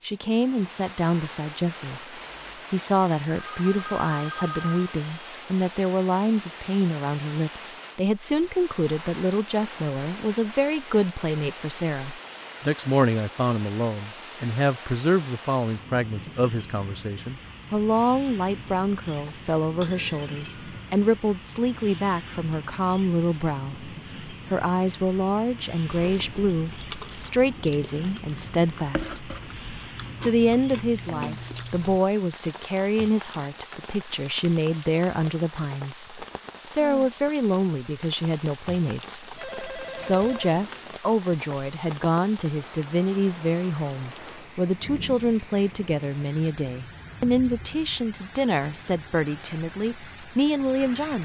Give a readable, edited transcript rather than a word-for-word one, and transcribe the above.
She came and sat down beside Geoffrey. He saw that her beautiful eyes had been weeping, and that there were lines of pain around her lips. They had soon concluded that little Jeff Miller was a very good playmate for Sarah. Next morning I found him alone, and have preserved the following fragments of his conversation. Her long, light brown curls fell over her shoulders and rippled sleekly back from her calm little brow. Her eyes were large and grayish-blue, straight-gazing and steadfast. To the end of his life, the boy was to carry in his heart the picture she made there under the pines. Sarah was very lonely because she had no playmates. So Jeff, overjoyed, had gone to his divinity's very home, where the two children played together many a day. "An invitation to dinner," said Bertie timidly. "Me and William John."